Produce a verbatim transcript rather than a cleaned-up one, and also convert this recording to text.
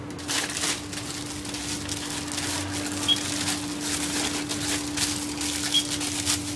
(no speech)